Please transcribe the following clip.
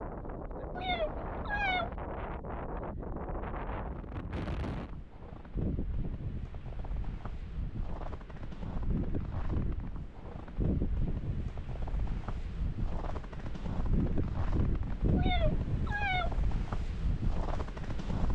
(no speech)